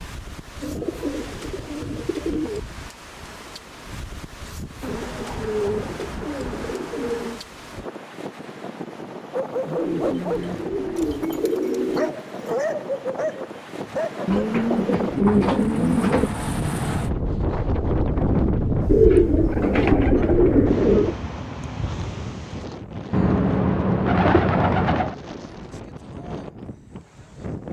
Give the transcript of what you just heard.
(no speech)